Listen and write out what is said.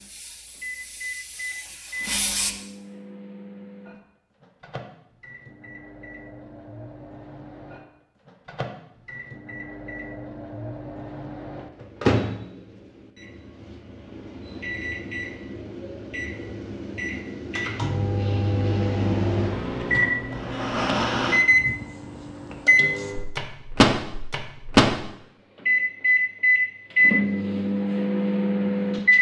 (no speech)